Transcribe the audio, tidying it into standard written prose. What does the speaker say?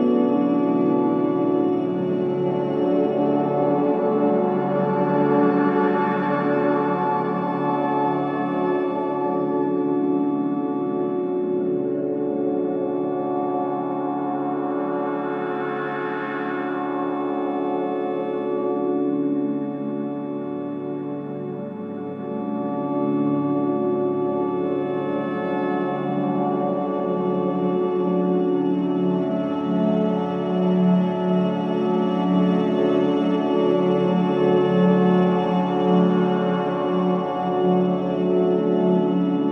(no speech)